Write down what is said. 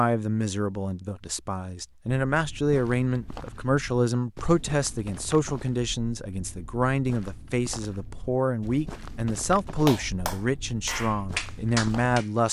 of the miserable and the despised, and in a masterly arraignment of commercialism, protest against social conditions, against the grinding of the faces of the poor and weak, and the self-pollution of the rich and strong in their mad lust